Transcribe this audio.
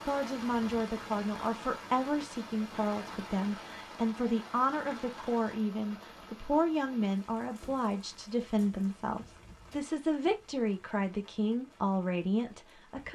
Lords of Monjor the Cardinal are forever seeking quarrels with them, and for the honor of the corps even, the poor young men are obliged to defend themselves." "This is a victory!" cried the king, all radiant.